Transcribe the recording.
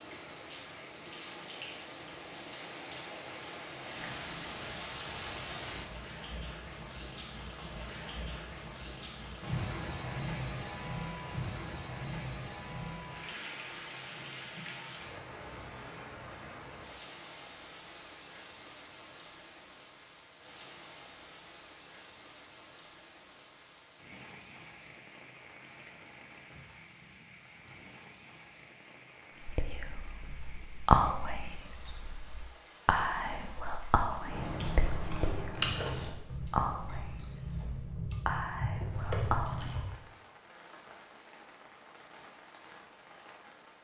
You always, I will always be with you. Always, I will always